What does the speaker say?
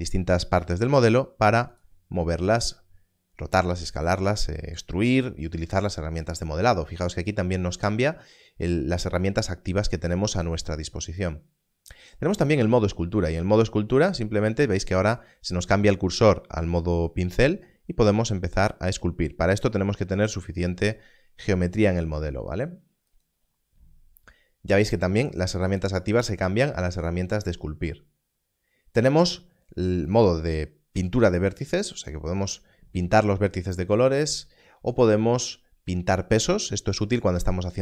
distintas partes del modelo para moverlas, rotarlas, escalarlas, extruir y utilizar las herramientas de modelado. Fijaos que aquí también nos cambia las herramientas activas que tenemos a nuestra disposición. Tenemos también el modo escultura, y en el modo escultura simplemente veis que ahora se nos cambia el cursor al modo pincel y podemos empezar a esculpir. Para esto tenemos que tener suficiente geometría en el modelo, ¿vale? Ya veis que también las herramientas activas se cambian a las herramientas de esculpir. Tenemos el modo de pintura de vértices, o sea que podemos pintar los vértices de colores o podemos pintar pesos. Esto es útil cuando estamos haciendo